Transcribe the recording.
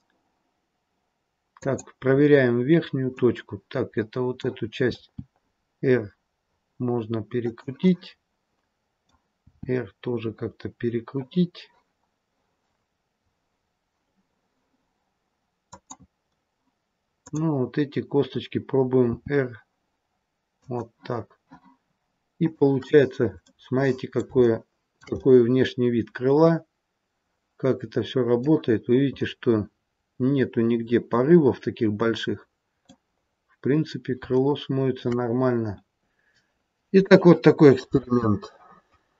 Так, проверяем верхнюю точку. Так, это вот эту часть R можно перекрутить. R тоже как-то перекрутить. Ну, вот эти косточки пробуем R. Вот так. И получается, смотрите, какой внешний вид крыла. Как это все работает. Вы видите, что нету нигде порывов таких больших. В принципе, крыло смоется нормально. Итак, вот такой эксперимент.